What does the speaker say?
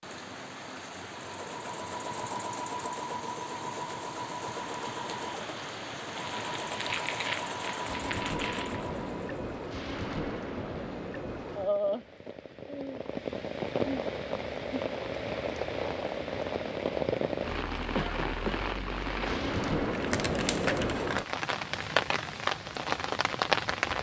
Oo.